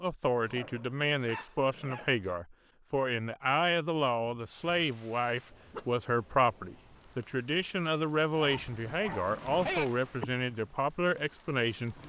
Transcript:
authority to demand the expulsion of Hagar, for in the eye of the law the slave wife was her property. The tradition of the revelation to Hagar also represented the popular explanation